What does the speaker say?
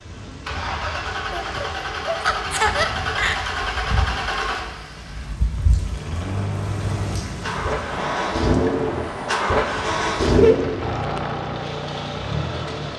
(no speech)